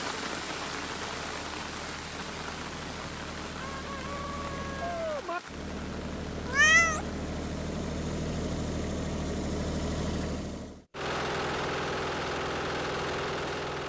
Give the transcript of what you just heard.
(no speech)